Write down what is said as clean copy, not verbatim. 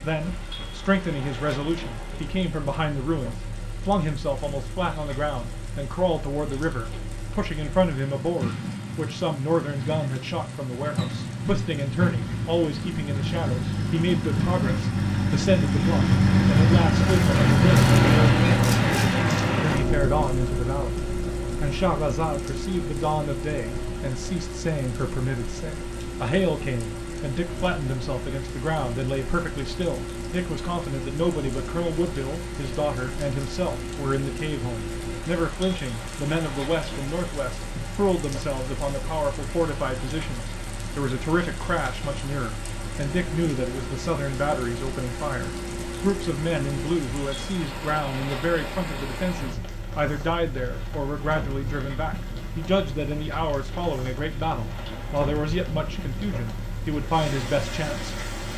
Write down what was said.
Then, strengthening his resolution, he came from behind the ruins, flung himself almost flat on the ground, and crawled toward the river, pushing in front of him a board, which some northern gun had shot from the warehouse. Twisting and turning, always keeping in the shadows, he made good progress, descended the bluff, and at last stood on the rim of the old man. Then he fared on into the valley, and Shahrazad perceived the dawn of day, and ceased saying her permitted say. A hail came, and Dick flattened himself against the ground and lay perfectly still. Dick was confident that nobody but Colonel Woodville, his daughter, and himself were in the cave home. Never flinching, the men of the west and northwest hurled themselves upon the powerful fortified positions. There was a terrific crash much nearer, and Dick knew that it was the southern batteries opening fire. Groups of men in blue who had seized ground in the very front of the defenses either died there or were gradually driven back. He judged that in the hours following a great battle, while there was yet much confusion, he would find his best chance.